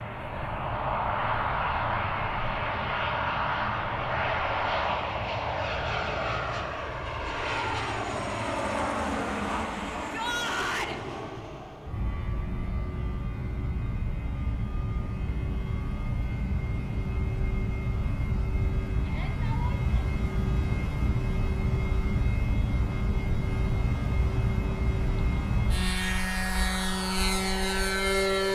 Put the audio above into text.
(no speech)